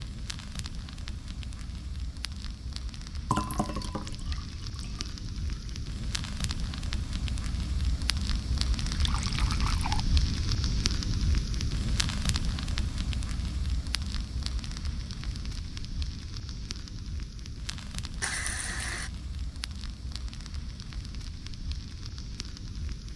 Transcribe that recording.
(no speech)